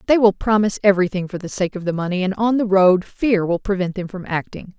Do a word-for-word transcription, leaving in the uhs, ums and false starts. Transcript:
They will promise everything for the sake of the money, and on the road, fear will prevent them from acting.